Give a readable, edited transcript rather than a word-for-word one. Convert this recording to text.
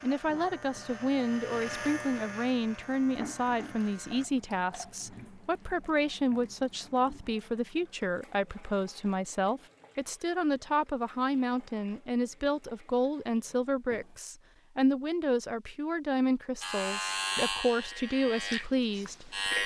And if I let a gust of wind or a sprinkling of rain turn me aside from these easy tasks, what preparation would such sloth be for the future? I proposed to myself. It stood on the top of a high mountain and is built of gold and silver bricks, and the windows are pure diamond crystals, of course, to do as he pleased.